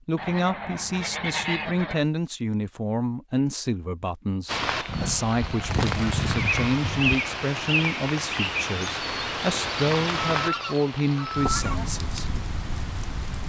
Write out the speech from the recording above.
Looking up, he sees the superintendent's uniform and silver buttons, a sight which produces a change in the expression of his features, as though it had recalled him to his senses.